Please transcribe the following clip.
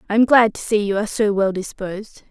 I'm glad to see you are so well disposed.